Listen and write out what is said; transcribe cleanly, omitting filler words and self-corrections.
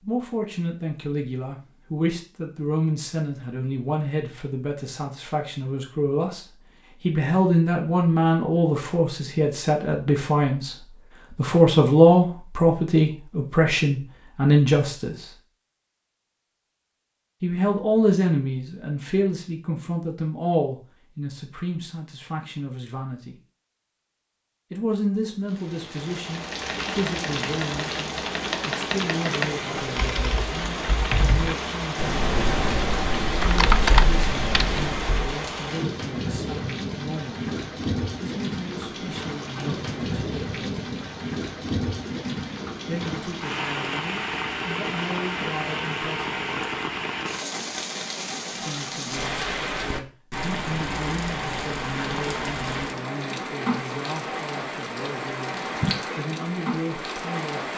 More fortunate than Caligula, who wished that the Roman Senate had only one head for the better satisfaction of his cruel loss, he beheld in that one man all the forces he had set at defiance, the force of law, property, oppression, and injustice. He beheld all his enemies and fearlessly confronted them all in a supreme satisfaction of his vanity. It was in this mental disposition, physically very weak, but still more devoted to the work of his hand, that he obtained the irascibility of the savages of Normandy. This made him especially devoted to the sport of war. Then he took his wife and got married rather impulsively. Turning to the architecture, deep in the gloom of the shed of Milo and the room called the bizarre forest of Vergil, with an undergrowth tangle of